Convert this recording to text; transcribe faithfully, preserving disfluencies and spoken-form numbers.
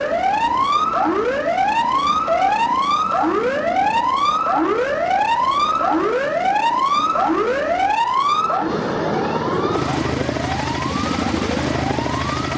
(no speech)